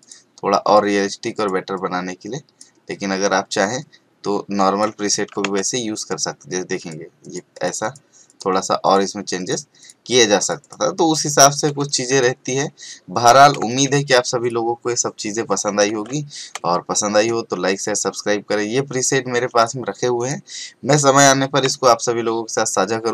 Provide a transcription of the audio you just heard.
थोड़ा और रियलिस्टिक और बेटर बनाने के लिए। लेकिन अगर आप चाहें तो नॉर्मल प्रीसेट को भी वैसे यूज़ कर सकते हैं। जैसे देखेंगे ये ऐसा थोड़ा सा और इसमें चेंजेस किए जा सकता था, तो उस हिसाब से कुछ चीज़ें रहती है। बहरहाल उम्मीद है कि आप सभी लोगों को ये सब चीज़ें पसंद आई होगी, और पसंद आई हो तो लाइक शेयर सब्सक्राइब करें। ये प्रीसेट मेरे पास में रखे हुए हैं, मैं समय आने पर इसको आप सभी लोगों के साथ साझा करूँ।